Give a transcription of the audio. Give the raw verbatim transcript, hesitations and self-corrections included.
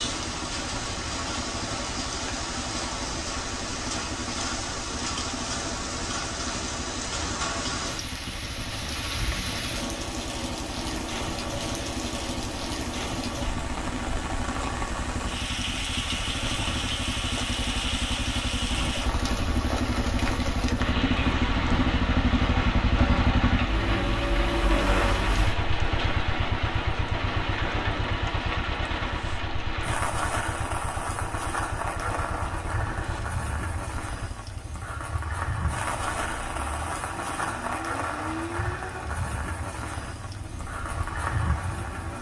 (no speech)